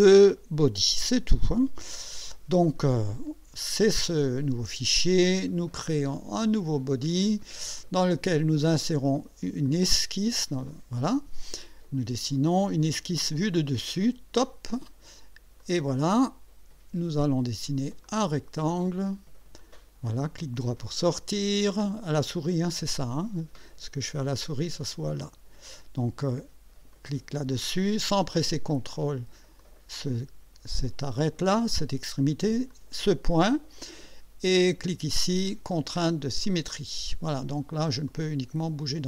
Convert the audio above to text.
de body, c'est tout. Hein. Donc c'est ce nouveau fichier, nous créons un nouveau body dans lequel nous insérons une esquisse, voilà, nous dessinons une esquisse vue de dessus, top, et voilà, nous allons dessiner un rectangle, voilà, clic droit pour sortir, à la souris, hein, c'est ça, hein, ce que je fais à la souris, ça soit là, donc clique là-dessus, sans presser CTRL, cette arête là, cette extrémité, ce point, et clique ici, contrainte de symétrie. Voilà, donc là je ne peux uniquement bouger